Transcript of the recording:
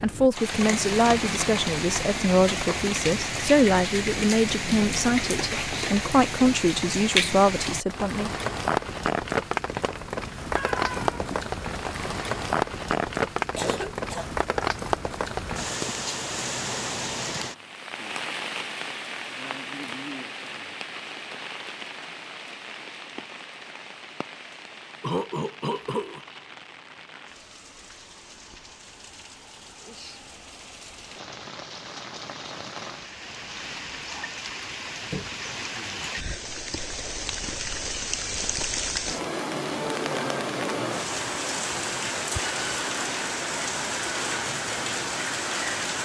and forthwith commenced a lively discussion of this ethnological thesis, so lively that the Major became excited, and quite contrary to his usual suavity, said bluntly,